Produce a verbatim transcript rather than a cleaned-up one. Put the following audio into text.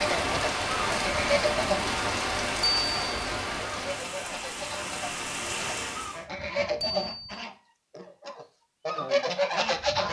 (no speech)